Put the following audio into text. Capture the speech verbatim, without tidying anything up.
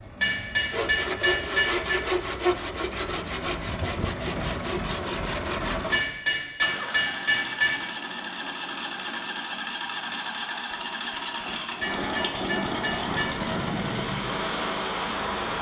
(no speech)